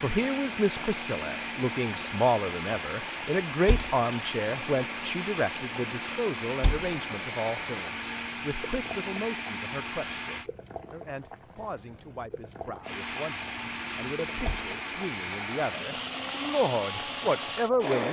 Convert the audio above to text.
For here was Miss Priscilla, looking smaller than ever, in a great armchair whence she directed the disposal and arrangement of all things, with quick little motions of her crutchstick, and pausing to wipe his brow with one hand, and with a picture swinging in the other. Lord, whatever will